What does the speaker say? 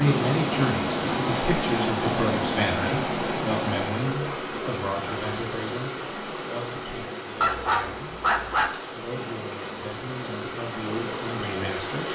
made many journeys to see the pictures of the brothers Bannery, of Memnon, of Roger van der Weyden, of the King of the Irish Barons, of Ogier of the Templars, and of the old Queen Master.